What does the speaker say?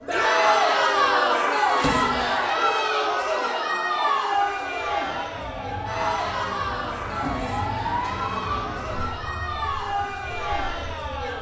(no speech)